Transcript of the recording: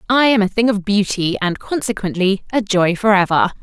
I am a thing of beauty and consequently a joy forever.